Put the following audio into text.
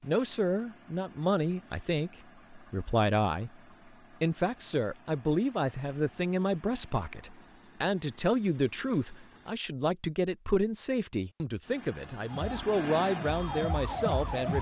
"No, sir, not money, I think," replied I. "In fact, sir, I believe I have the thing in my breast pocket. And to tell you the truth, I should like to get it put in safety. Come to think of it, I might as well ride round there myself and